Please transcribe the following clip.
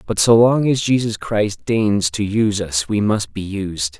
But so long as Jesus Christ deigns to use us, we must be used.